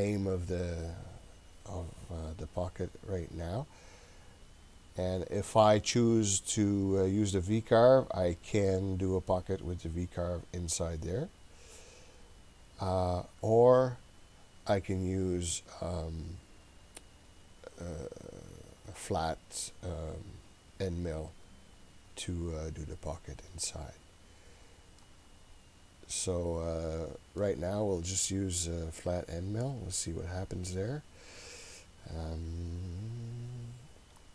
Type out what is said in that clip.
name of the pocket right now. And if I choose to use the V-carve, I can do a pocket with the V-carve inside there. Or I can use a flat end mill to do the pocket inside. So right now we'll just use a flat end mill. We'll see what happens there.